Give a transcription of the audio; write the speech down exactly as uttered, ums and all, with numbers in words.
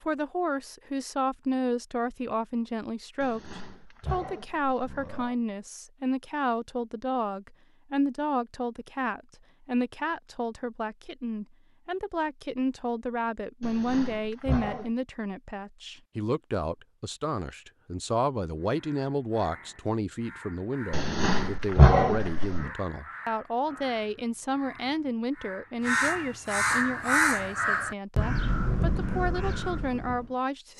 For the horse, whose soft nose Dorothy often gently stroked, told the cow of her kindness, and the cow told the dog, and the dog told the cat, and the cat told her black kitten, and the black kitten told the rabbit when one day they met in the turnip patch. He looked out, astonished, and saw by the white enameled walks twenty feet from the window that they were already in the tunnel. Out all day, in summer and in winter, and enjoy yourself in your own way, said Santa. But the poor little children are obliged to